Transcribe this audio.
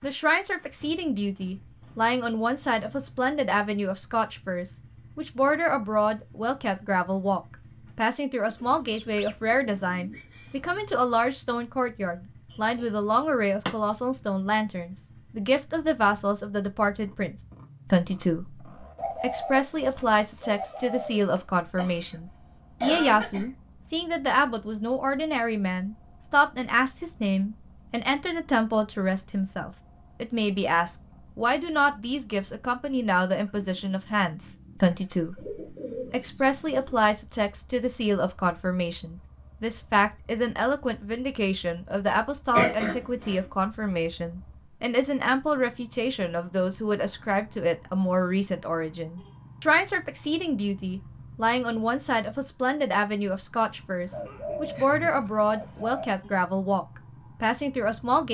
The shrines are of exceeding beauty, lying on one side of a splendid avenue of Scotch firs, which border a broad, well kept gravel walk. Passing through a small gateway of rare design, we come into a large stone courtyard, lined with a long array of colossal stone lanterns, the gift of the vassals of the departed prince. 22. Expressly applies the text to the seal of confirmation. Iyéyasu, seeing that the abbot was no ordinary man, stopped and asked his name, and entered the temple to rest himself. It may be asked, why do not these gifts accompany now the imposition of hands? 22. Expressly applies the text to the seal of confirmation. This fact is an eloquent vindication of the apostolic antiquity of confirmation, and is an ample refutation of those who would ascribe to it a more recent origin. Shrines are of exceeding beauty, lying on one side of a splendid avenue of Scotch firs, which border a broad, well-kept gravel walk. Passing through a small